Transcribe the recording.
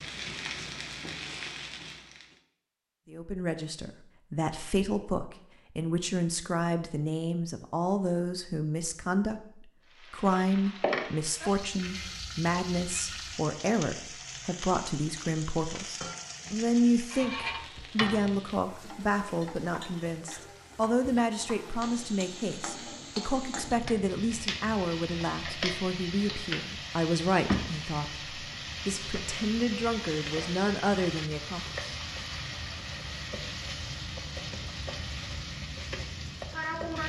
The Open Register, that fatal book in which are inscribed the names of all those whom misconduct, crime, misfortune, madness, or error have brought to these grim portals. "Then you think," began Lecoq, baffled but not convinced. Although the magistrate promised to make haste, Lecoq expected that at least an hour would elapse before he reappeared. I was right, he thought. This pretended drunkard was none other than the accomplice.